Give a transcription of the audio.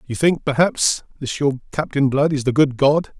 You think, perhaps, this your Captain Blood is the good God?